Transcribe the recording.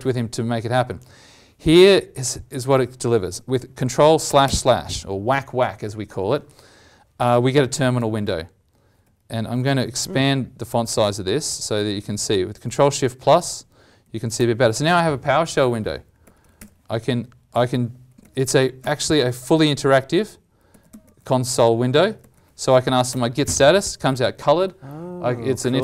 with him to make it happen. Here is what it delivers. With control // or whack as we call it, we get a terminal window. And I'm going to expand the font size of this so that you can see. With Control-Shift+, you can see a bit better. So now I have a PowerShell window. It's actually a fully interactive console window. So I can ask for my Git status, comes out colored. It's an